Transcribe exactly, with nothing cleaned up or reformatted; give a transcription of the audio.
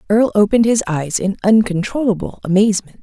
Earl opened his eyes in uncontrollable amazement.